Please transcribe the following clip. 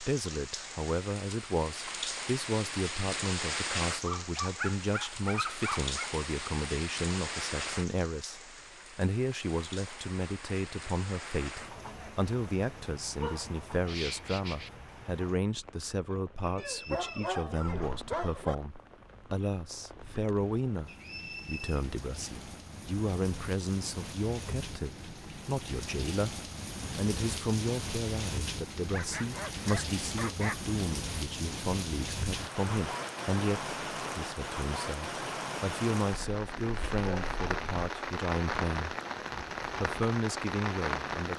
Desolate, however, as it was, this was the apartment of the castle which had been judged most fitting for the accommodation of the Saxon heiress, and here she was left to meditate upon her fate, until the actors in this nefarious drama had arranged the several parts which each of them was to perform. "Alas, fair Rowena," returned de Bracy, "you are in presence of your captive, not your jailer, and it is from your fair eyes that de Bracy must receive that doom which you fondly expect from him. And yet," he said to himself, "I feel myself ill-framed for the part which I am playing." Her firmness giving way under